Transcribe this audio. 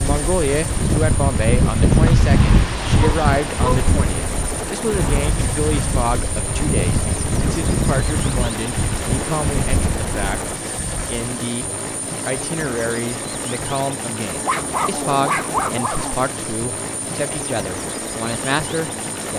Mongolia flew at Bombay on the 22nd. She arrived on the 20th. This was a game in Philly's fog of 2 days. Since its departure from London, he calmly entered the fact in the itinerary in the column of games. His Fogg and his Clark II kept each other. One is master, the